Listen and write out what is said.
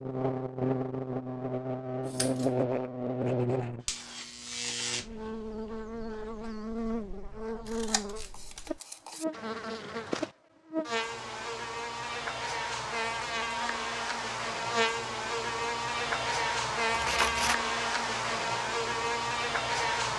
(no speech)